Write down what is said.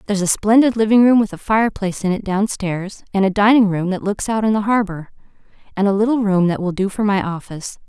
There's a splendid living room with a fireplace in it downstairs, and a dining room that looks out on the harbor, and a little room that will do for my office.